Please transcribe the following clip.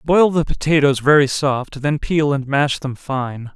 Boil the potatoes very soft, then peel and mash them fine.